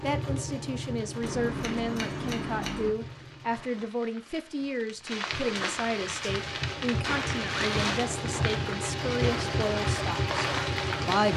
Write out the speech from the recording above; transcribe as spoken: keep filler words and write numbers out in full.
That institution is reserved for men like Kennicott who, after devoting fifty years to putting aside his stake, incontinently invest the stake in spurious royal stocks. By